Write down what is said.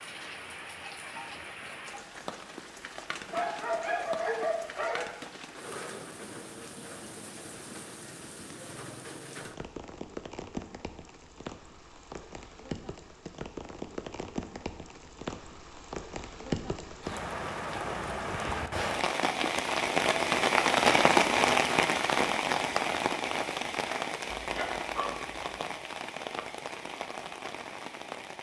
(no speech)